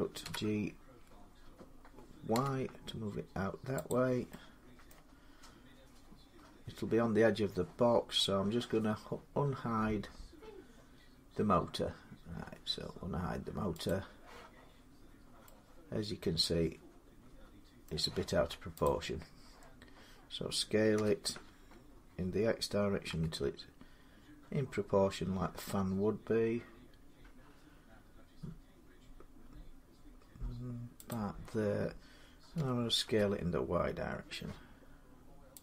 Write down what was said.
Put GY to move it out that way. It'll be on the edge of the box, so I'm just going to unhide the motor. Right, so unhide the motor. As you can see, it's a bit out of proportion. So scale it in the X direction until it's in proportion like the fan would be. That there. And I'm going to scale it in the Y direction.